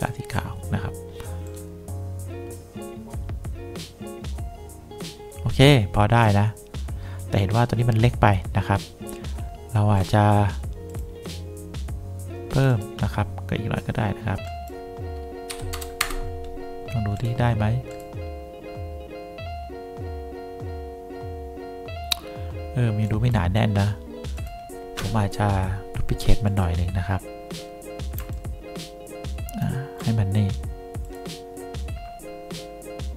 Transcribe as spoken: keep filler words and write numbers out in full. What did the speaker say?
ตาที่เก้านะครับโอเคพอได้นะแต่เห็นว่าตัวนี้มันเล็กไปนะครับเราอาจจะเพิ่มนะครับก็อีกหน่อยก็ได้นะครับลองดูที่ได้ไหมเออมีดูไม่หนาแน่นนะผมอาจจะดูพิเคทมันหน่อยหนึ่งนะครับให้มันนี่